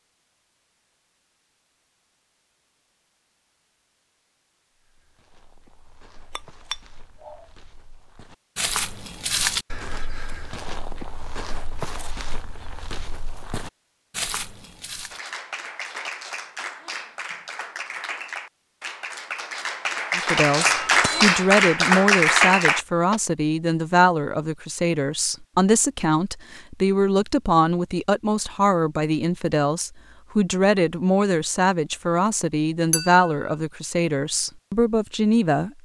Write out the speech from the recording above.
Infidels, who dreaded more their savage ferocity than the valor of the Crusaders. On this account, they were looked upon with the utmost horror by the infidels, who dreaded more their savage ferocity than the valor of the Crusaders. The suburb of Geneva,